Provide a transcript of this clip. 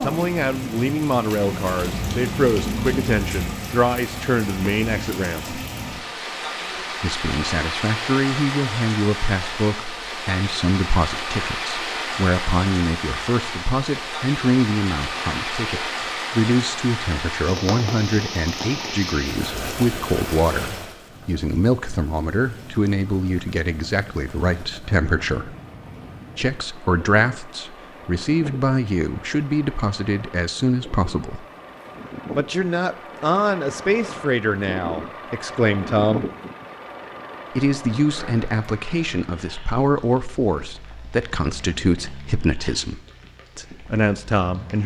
Tumbling out of gleaming monorail cars, they froze in quick attention. Their eyes turned to the main exit ramp. This being satisfactory, he will hand you a passbook and some deposit tickets, whereupon you make your first deposit, entering the amount on the ticket. Reduced to a temperature of 108 degrees with cold water, using a milk thermometer to enable you to get exactly the right temperature. Checks or drafts received by you should be deposited as soon as possible. But you're not on a space freighter now, exclaimed Tom. It is the use and application of this power or force that constitutes hypnotism, announced Tom, and